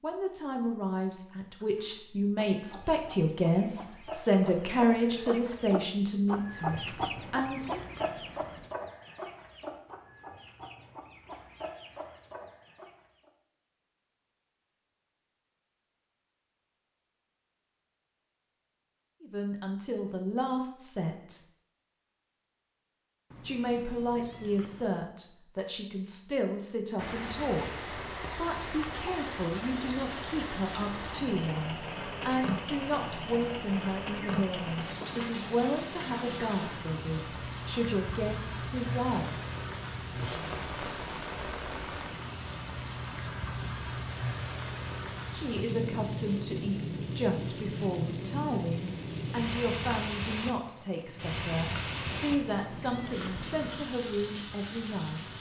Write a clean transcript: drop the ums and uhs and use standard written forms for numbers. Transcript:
When the time arrives at which you may expect your guest, send a carriage to the station to meet her, and even until the last set. She may politely assert that she can still sit up and talk, but be careful you do not keep her up too long, and do not waken her in the morning. It is well to have a bath ready, should your guest desire. She is accustomed to eat just before retiring, and your family do not take supper. See that something is sent to her room every night.